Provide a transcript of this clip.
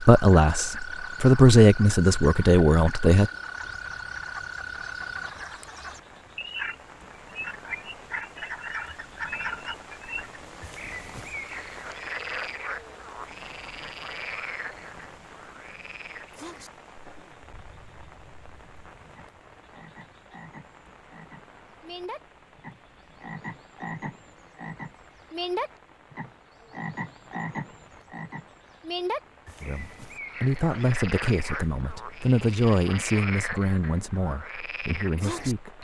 But alas, for the prosaicness of this workaday world, they had and he thought less of the case at the moment than of the joy in seeing Miss Brain once more, and hearing her speak.